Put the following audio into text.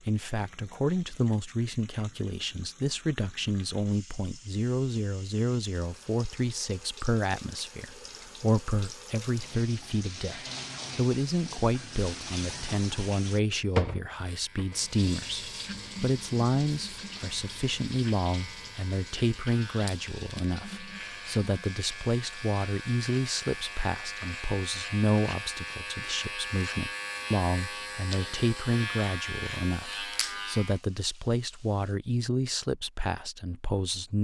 In fact, according to the most recent calculations, this reduction is only 0.0000436 per atmosphere, or per every 30 feet of depth, though it isn't quite built on the 10-to-1 ratio of your high-speed steamers. But its lines are sufficiently long and they're tapering gradual enough so that the displaced water easily slips past and poses no obstacle to the ship's movement. Long and they're tapering gradual enough so that the displaced water easily slips past and poses no